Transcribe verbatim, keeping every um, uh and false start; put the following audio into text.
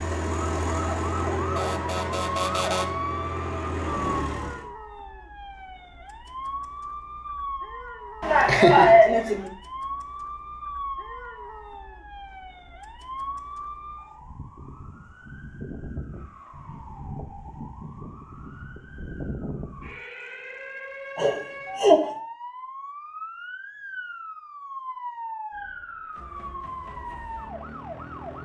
(no speech)